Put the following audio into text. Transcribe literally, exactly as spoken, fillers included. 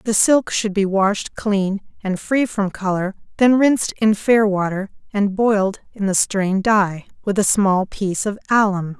The silk should be washed clean and free from color, then rinsed in fair water and boiled in the strained dye with a small piece of alum.